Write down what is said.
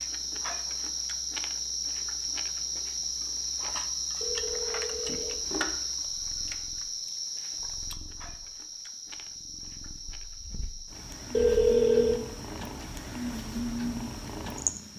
(no speech)